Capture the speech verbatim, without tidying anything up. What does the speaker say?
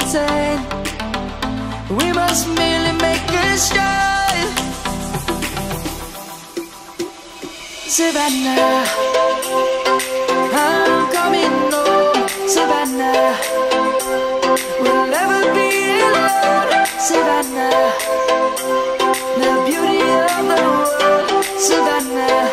pretend. We must merely make a start. Savannah, I'm coming home. Savannah, we'll never be alone. Savannah, the beauty of the world. Savannah.